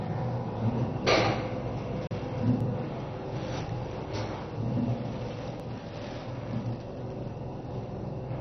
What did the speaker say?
(no speech)